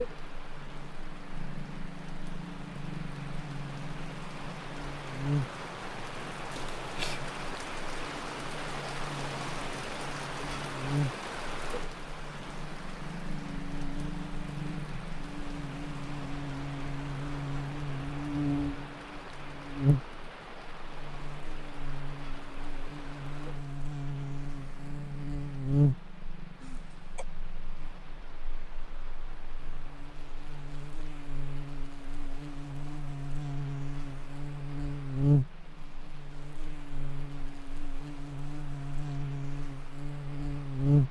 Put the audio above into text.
(no speech)